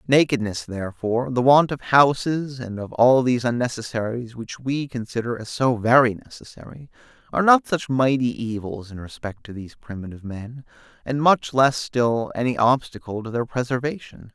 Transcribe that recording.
Nakedness, therefore, the want of houses and of all these unnecessaries which we consider as so very necessary, are not such mighty evils in respect to these primitive men, and much less still any obstacle to their preservation.